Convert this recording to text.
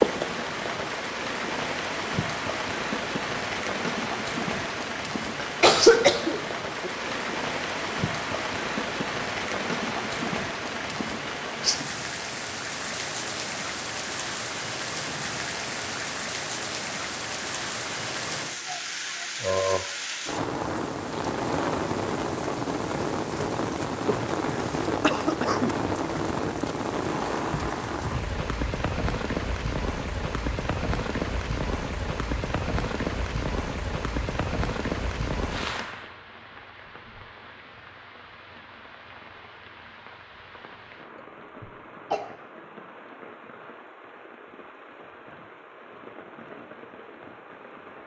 Oh,